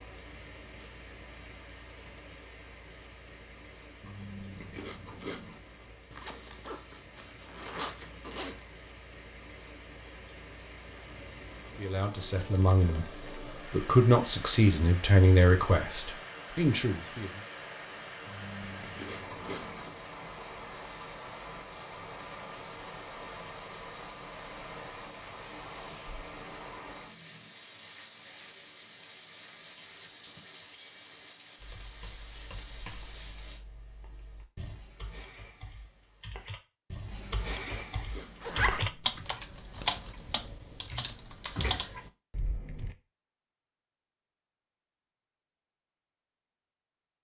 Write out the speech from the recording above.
Be allowed to settle among them, but could not succeed in obtaining their request. In truth,